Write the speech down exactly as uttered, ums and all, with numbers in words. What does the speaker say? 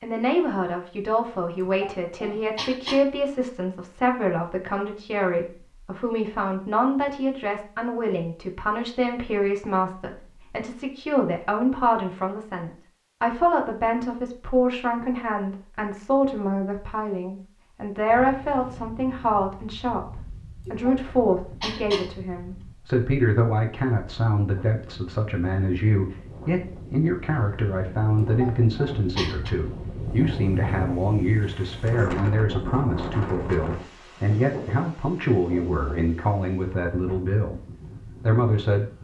In the neighborhood of Udolpho he waited till he had secured the assistance of several of the condottieri, of whom he found none that he addressed unwilling to punish their imperious master, and to secure their own pardon from the Senate. I followed the bent of his poor shrunken hand, and sought among the pilings, and there I felt something hard and sharp. I drew it forth and gave it to him. Said Peter, though I cannot sound the depths of such a man as you, yet in your character I found an inconsistency or two. You seem to have long years to spare when there is a promise to fulfill, and yet how punctual you were in calling with that little bill. Their mother said,